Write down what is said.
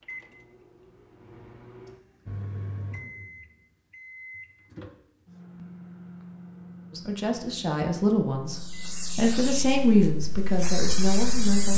Are just as shy as little ones, and for the same reasons, because there is no one who knows